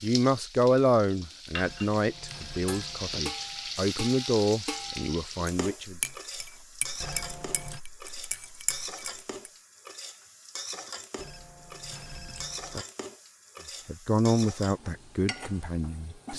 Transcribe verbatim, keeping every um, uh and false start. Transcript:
You must go alone, and at night to Bill's cottage. Open the door, and you will find Richard. Had gone on without that good companion.